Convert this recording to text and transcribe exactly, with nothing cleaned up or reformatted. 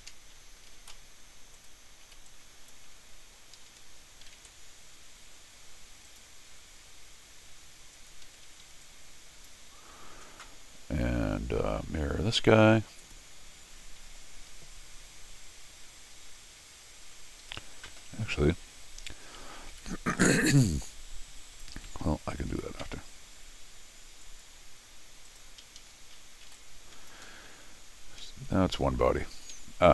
And uh, mirror this guy. Actually, well, I can do that after. Now it's one body.